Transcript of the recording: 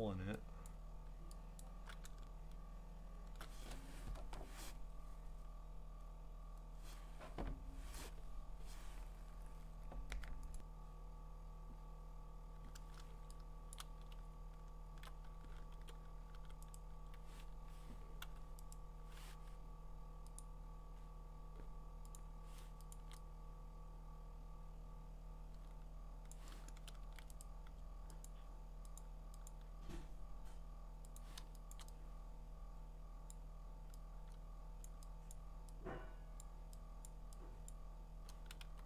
in it.